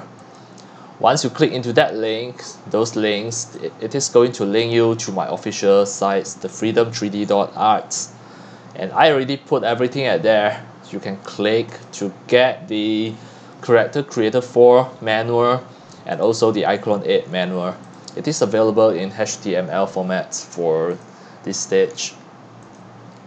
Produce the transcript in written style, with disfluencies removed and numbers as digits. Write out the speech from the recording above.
Once you click into that link, those links, it is going to link you to my official sites, the freedom3d.arts. And I already put everything at there. You can click to get the Character Creator 4 manual and also the iClone 8 manual. It is available in HTML format for this stage.